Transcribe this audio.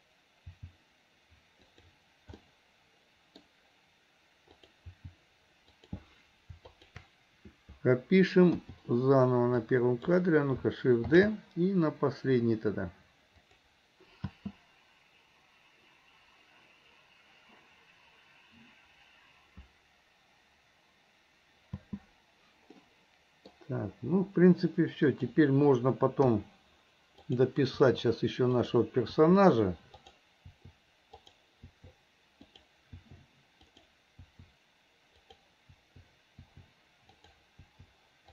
Пропишем заново на первом кадре. А ну-ка, Shift-D и на последний тогда. Так, ну, в принципе, все. Теперь можно потом дописать сейчас еще нашего персонажа.